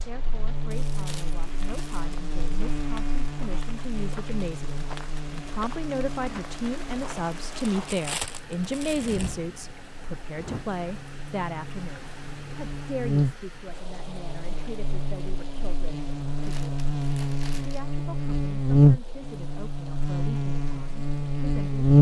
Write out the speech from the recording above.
Therefore, Freight Auto lost no time in getting Miss Thompson's permission to use the gymnasium, and promptly notified her team and the subs to meet there, in gymnasium suits, prepared to play that afternoon. How dare you speak to us in that manner and treat us as though we were children? The theatrical company sometimes visited Oakdale for a weekend time, presenting